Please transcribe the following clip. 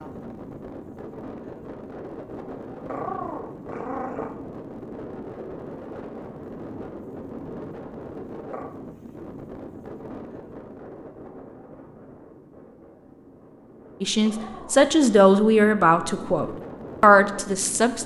Such as those we are about to quote, regard to the substance